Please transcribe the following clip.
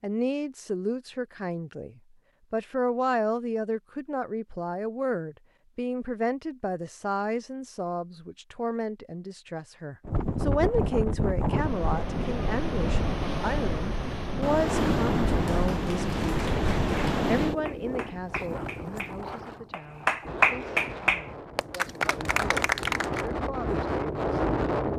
Enide salutes her kindly, but for a while the other could not reply a word, being prevented by the sighs and sobs which torment and distress her. So when the kings were at Camelot, King Anguish of Ireland was come to know his future. Everyone in the castle and in the houses of the town chased the child. Their father's name was